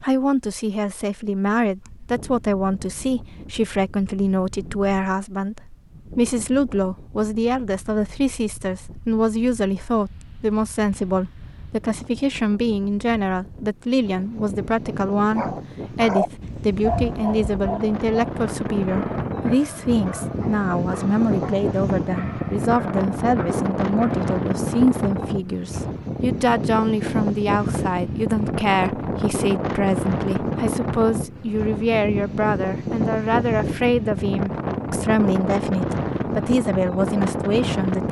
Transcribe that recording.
"I want to see her safely married. That's what I want to see," she frequently noted to her husband. Mrs. Ludlow was the eldest of the 3 sisters and was usually thought the most sensible, the classification being in general that Lillian was the practical one, Edith the beauty, and Isabel the intellectual superior. These things, now as memory played over them, resolved themselves into a multitude of scenes and figures. "You judge only from the outside, you don't care," he said presently. "I suppose you revere your brother and are rather afraid of him." Extremely indefinite, but Isabel was in a situation that